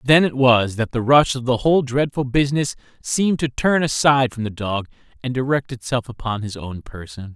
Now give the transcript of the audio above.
Then it was that the rush of the whole dreadful business seemed to turn aside from the dog and direct itself upon his own person.